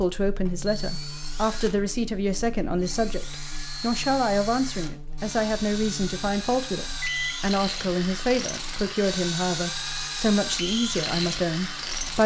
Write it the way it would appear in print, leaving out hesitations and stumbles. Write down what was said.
to open his letter, after the receipt of your second on this subject, nor shall I of answering it, as I have no reason to find fault with it. An article in his favour procured him, however, so much the easier, I must own, by